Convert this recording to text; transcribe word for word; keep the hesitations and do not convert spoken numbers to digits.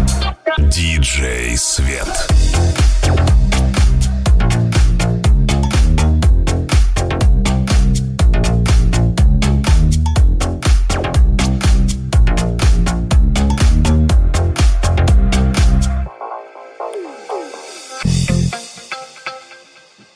диджей Свет.